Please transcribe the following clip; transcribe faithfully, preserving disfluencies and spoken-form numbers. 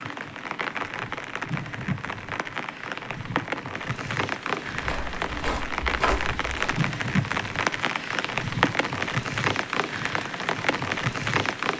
(no speech)